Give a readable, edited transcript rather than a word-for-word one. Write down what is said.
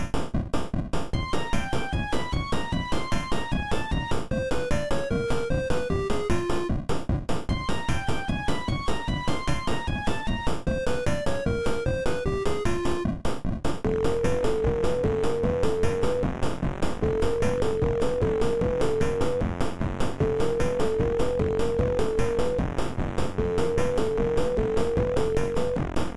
(no speech)